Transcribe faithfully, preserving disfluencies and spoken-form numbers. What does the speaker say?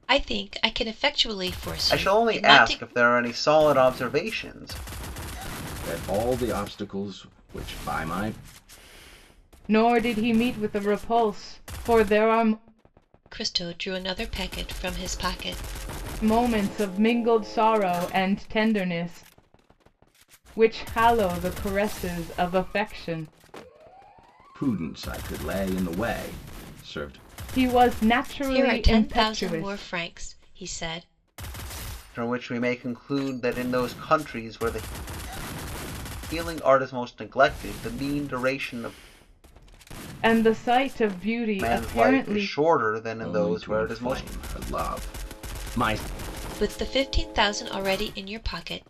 I think I can effectually force you. I shall only ask to... if there are any solid observations. That all the obstacles which by my... Nor did he meet with a repulse, for there are... Crystal drew another packet from his pocket. Moments of mingled sorrow and tenderness, which hallow the caresses of affection. Prudence I could lay in the way, served. He was naturally impetuous. Here are ten thousand more francs, he said. From which we may conclude that in those countries where the healing art is most neglected, the mean duration of and the sight of beauty man's apparently life is shorter than in those where it is most love. My with the fifteen thousand already in your pocket,